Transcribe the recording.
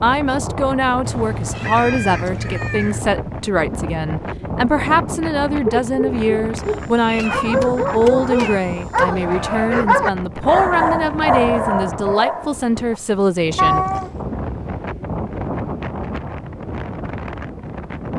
I must go now to work as hard as ever to get things set to rights again, and perhaps in another dozen of years, when I am feeble, old, and gray, I may return and spend the poor remnant of my days in this delightful center of civilization.